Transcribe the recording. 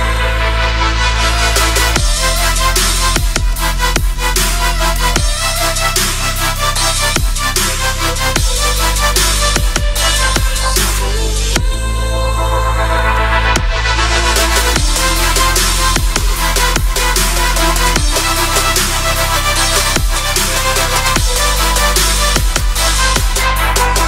(no speech)